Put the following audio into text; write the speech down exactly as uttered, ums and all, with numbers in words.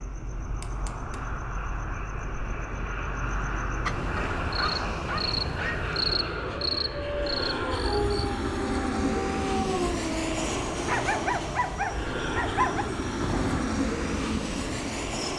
(no speech)